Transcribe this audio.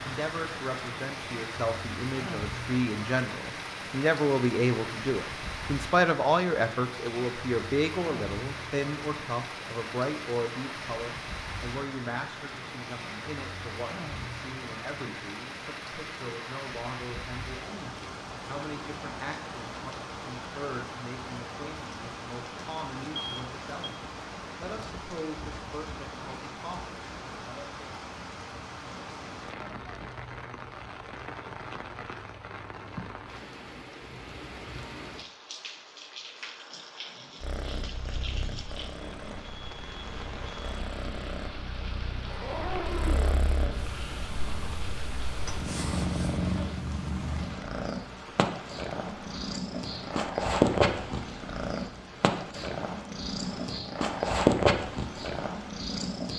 endeavor to represent to yourself the image of a tree in general, you never will be able to do it. In spite of all your efforts, it will appear big or little, thin or tough, of a bright or a deep color, and were you master to see nothing in it for what you can see in every tree, such a picture would no longer resemble anything. How many different actions must be inferred to make an acquaintance with the most common uses of the cell? Let us suppose this first difficulty possible.